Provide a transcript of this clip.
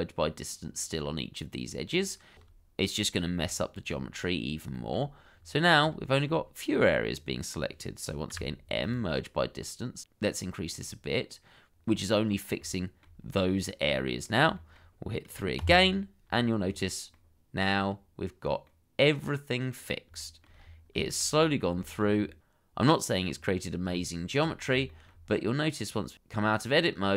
by distance still on each of these edges. It's just going to mess up the geometry even more. So now we've only got fewer areas being selected. So once again, M, merge by distance. Let's increase this a bit, which is only fixing those areas now. We'll hit 3 again, and you'll notice now we've got everything fixed. It's slowly gone through. I'm not saying it's created amazing geometry, but you'll notice once we come out of edit mode,